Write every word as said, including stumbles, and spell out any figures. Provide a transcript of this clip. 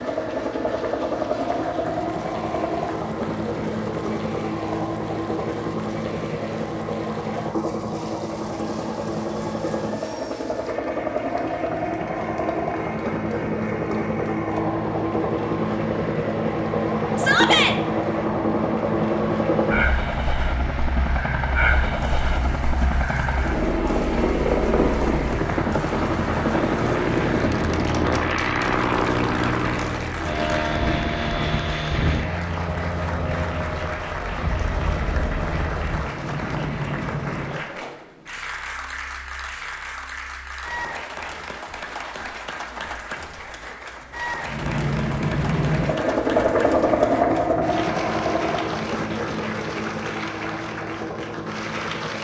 (no speech)